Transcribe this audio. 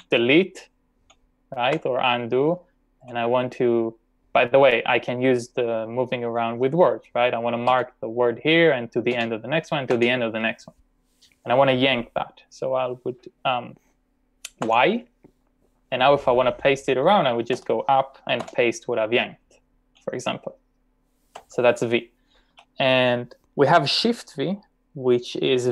delete, right, or undo, and I want to, by the way, I can use the moving around with words, right? I want to mark the word here and to the end of the next one, to the end of the next one. And I want to yank that. So I'll put Y. And now if I want to paste it around, I would just go up and paste what I've yanked, for example. So that's V. And we have Shift V, which is